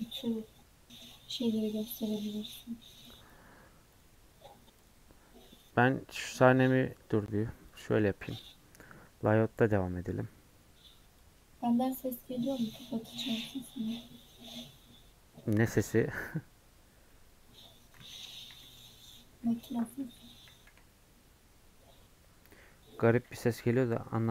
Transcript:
bütün şeyleri gösterebilirsin. Ben şu sahnemi şöyle yapayım. Layout'ta devam edelim. Benden ses geliyor mu? Kapatacağım sesini. Ne sesi? Makine sesi. Garip bir ses geliyor da anlamadım.